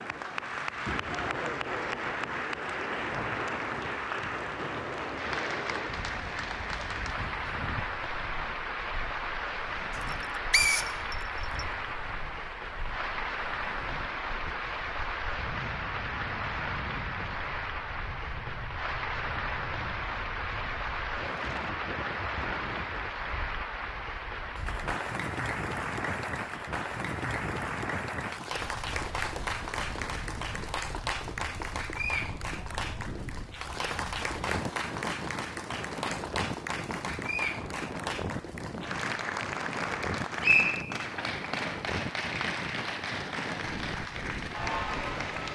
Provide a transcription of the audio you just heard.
(no speech)